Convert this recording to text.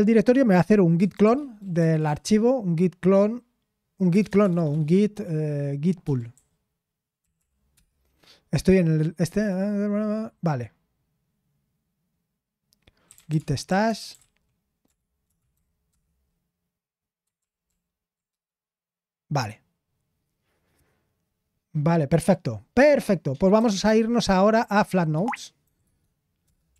El directorio me va a hacer un git clone del archivo, un git pull. Estoy en el vale. Git stash. Vale. Vale, perfecto. Perfecto. Pues vamos a irnos ahora a Flatnotes.